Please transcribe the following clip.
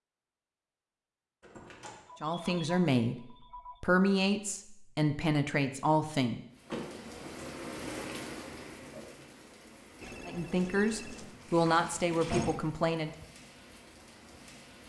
All things are made, permeates and penetrates all things. And thinkers who will not stay where people complain